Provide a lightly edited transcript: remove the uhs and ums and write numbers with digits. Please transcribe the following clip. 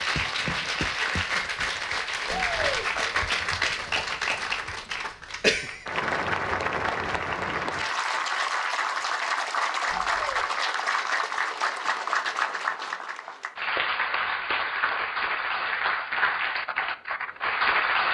(no speech)